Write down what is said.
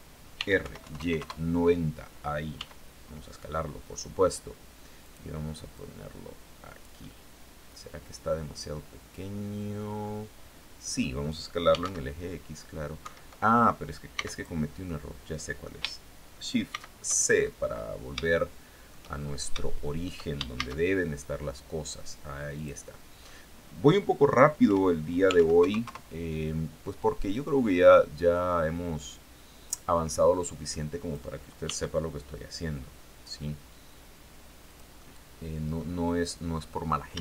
RY90 ahí. Vamos a escalarlo, por supuesto, y vamos a ponerlo aquí. ¿Será que está demasiado pequeño? Sí, vamos a escalarlo en el eje X, claro. Ah, pero es que cometí un error, ya sé cuál es. Shift C para volver a nuestro origen, donde deben estar las cosas. Ahí está. Voy un poco rápido el día de hoy, pues porque yo creo que ya hemos avanzado lo suficiente como para que usted sepa lo que estoy haciendo, ¿sí? No es por mala gente.